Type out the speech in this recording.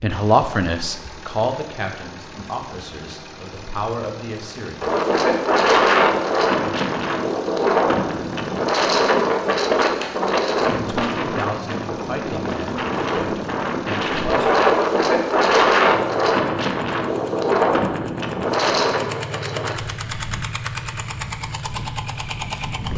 In Holofernes called the captains and officers of the power of the Assyrians. Fighting men